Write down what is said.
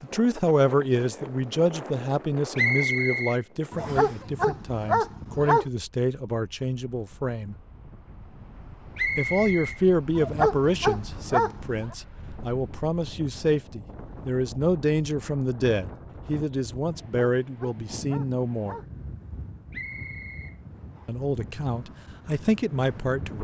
The truth, however, is that we judge the happiness and misery of life differently at different times according to the state of our changeable frame. "If all your fear be of apparitions," said the prince, "I will promise you safety. There is no danger from the dead. He that is once buried will be seen no more." An old account, I think it my part to